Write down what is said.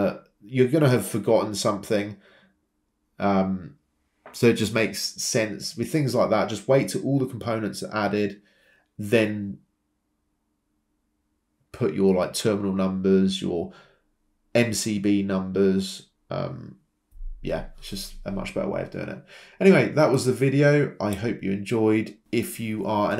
you're going to have forgotten something. So it just makes sense with things like that. Just wait till all the components are added, then put your like terminal numbers, your MCB numbers. Yeah, it's just a much better way of doing it. Anyway, that was the video. I hope you enjoyed. If you are an